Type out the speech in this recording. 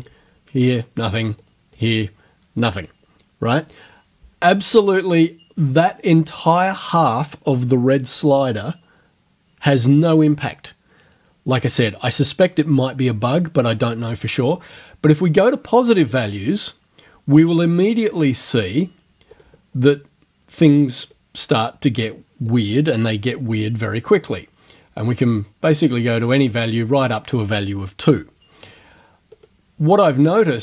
Here, nothing. Here, nothing. Right? Absolutely, that entire half of the red slider has no impact. Like I said, I suspect it might be a bug, but I don't know for sure. But if we go to positive values, we will immediately see that things start to get weird, and they get weird very quickly. And we can basically go to any value right up to a value of 2. What I've noticed